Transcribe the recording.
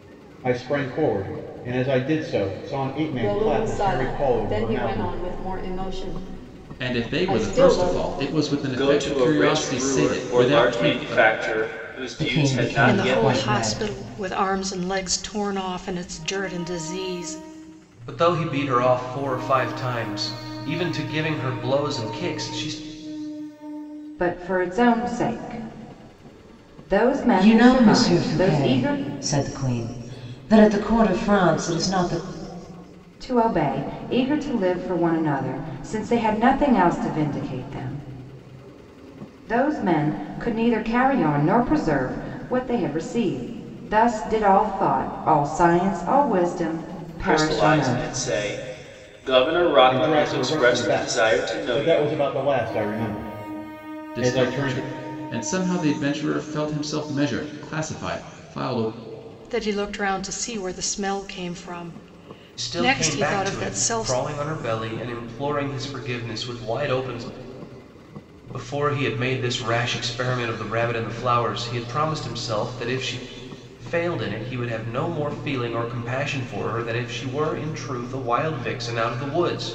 I sprang forward, and as I did so, saw an 8-man clap his hairy paw over Then he went on with more emotion. And if they were the first to fall, it was with an effect of curiosity sated, without manufacturer whose views had not yet been. In the whole hospital, with arms and legs torn off in its dirt and disease. But though he beat her off 4 or 5 times, even to giving her blows and kicks, But for its own sake. Those men You know, Monsieur Fouquet, said the Queen, that at the court of France it is not the... To obey, eager to live for one another, since they had nothing else to vindicate them. Those men could neither carry on nor preserve what they had received. Thus did all thought, all science, all wisdom crystallize and say, Governor Rockland has expressed the desire to know you. That was about the last I remember. As I turned it, and somehow the adventurer felt himself measured, classified, filed. That he looked round to see where the smell came from. Still Next, came back to him, crawling on her belly and imploring his forgiveness with wide open. Before he had made this rash experiment of the rabbit and the flowers, he had promised himself that if she failed in it, he would have no more feeling or compassion for her than if she were in truth a wild vixen out of the woods.